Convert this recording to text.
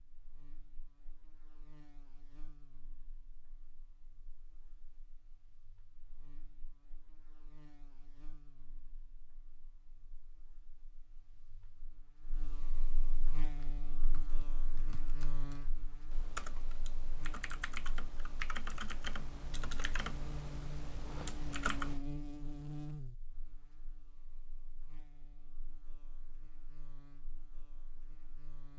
(no speech)